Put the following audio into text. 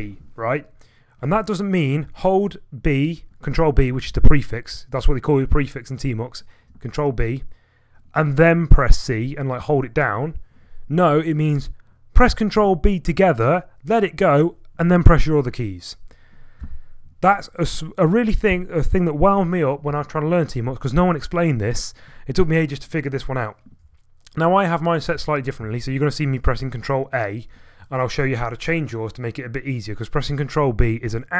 right? And that doesn't mean hold B, Control B, which is the prefix. That's what they call the prefix in Tmux. Control B, and then press C and like hold it down. No, it means press Control B together, let it go, and then press your other keys. That's a thing that wound me up when I was trying to learn Tmux, because no one explained this. It took me ages to figure this one out. Now I have mine set slightly differently, so you're going to see me pressing Control A, and I'll show you how to change yours to make it a bit easier, because pressing Control B is an